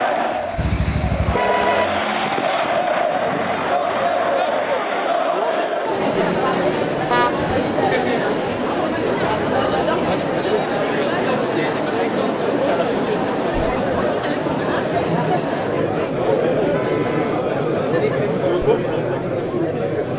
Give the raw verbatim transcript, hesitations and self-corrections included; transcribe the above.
(no speech)